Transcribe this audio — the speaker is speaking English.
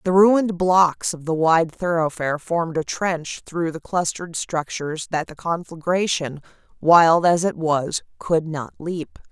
The ruined blocks of the wide thoroughfare formed a trench through the clustered structures that the conflagration, wild as it was, could not leap.